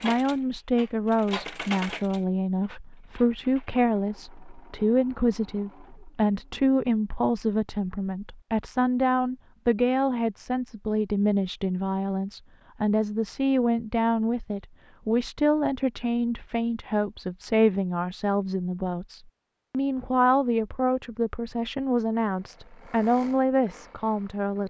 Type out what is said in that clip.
My own mistake arose, naturally enough, from too careless, too inquisitive, and too impulsive a temperament. At sundown the gale had sensibly diminished in violence, and as the sea went down with it, we still entertained faint hopes of saving ourselves in the boats. Meanwhile the approach of the procession was announced, and only this calmed her a little.